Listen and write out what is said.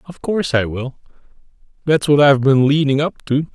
Of course I will. That's what I've been leading up to.